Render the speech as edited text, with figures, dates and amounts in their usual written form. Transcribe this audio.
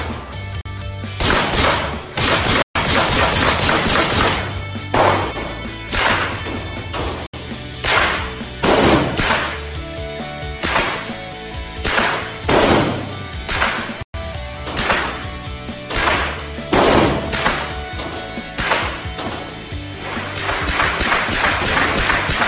(no speech)